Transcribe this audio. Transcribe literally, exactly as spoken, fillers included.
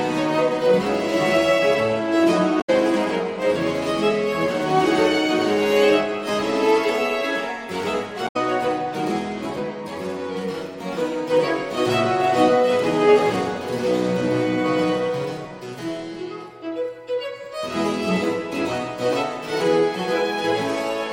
(no speech)